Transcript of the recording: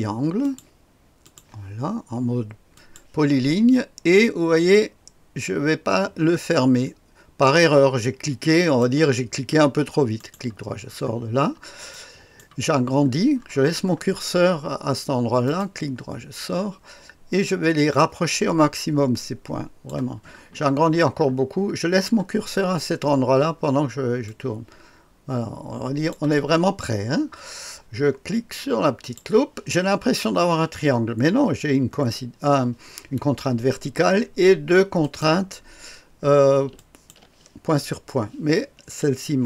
triangle. Voilà, en mode polyligne. Et vous voyez, je ne vais pas le fermer. Par erreur, j'ai cliqué, on va dire, j'ai cliqué un peu trop vite. Clic droit, je sors de là. J'agrandis, je laisse mon curseur à cet endroit-là. Clic droit, je sors. Et je vais les rapprocher au maximum, ces points, vraiment. J'agrandis encore beaucoup. Je laisse mon curseur à cet endroit-là pendant que je tourne. Voilà, on va dire, on est vraiment prêt. Hein. Je clique sur la petite loupe. J'ai l'impression d'avoir un triangle. Mais non, j'ai une contrainte verticale et 2 contraintes point sur point. Mais celle-ci